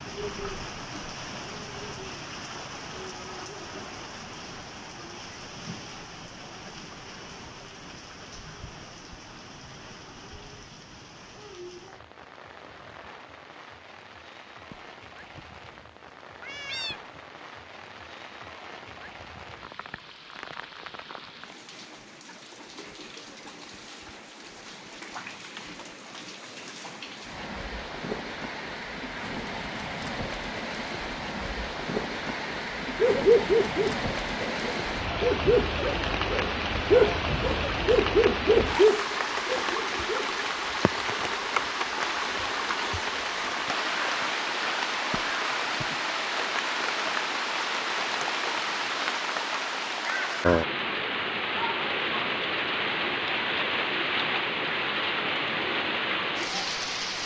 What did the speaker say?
(no speech)